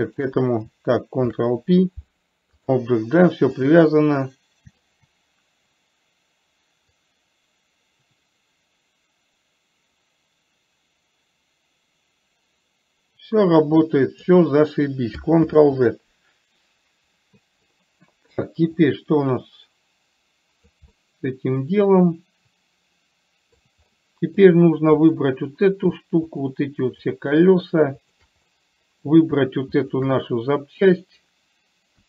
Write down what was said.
к этому. Так, Ctrl-P. Object Jam, все привязано. Все работает, все зашибись. Ctrl-Z. Так, теперь что у нас с этим делом? Теперь нужно выбрать вот эту штуку, вот эти вот все колеса. Выбрать вот эту нашу запчасть.